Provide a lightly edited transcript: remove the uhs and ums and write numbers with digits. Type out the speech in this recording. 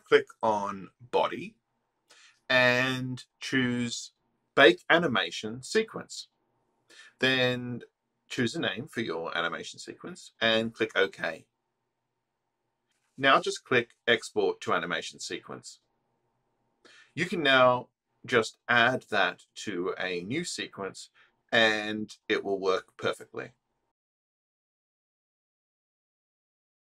click on Body and choose Bake Animation Sequence. Then choose a name for your animation sequence and click OK. Now just click Export to Animation Sequence. You can now just add that to a new sequence and it will work perfectly.